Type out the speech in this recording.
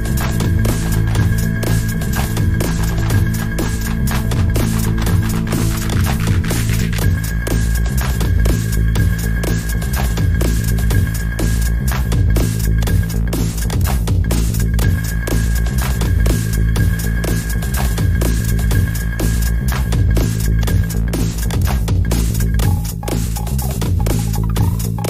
(no speech)